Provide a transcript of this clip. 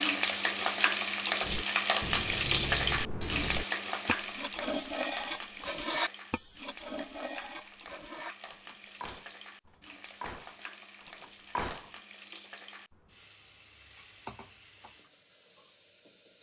(no speech)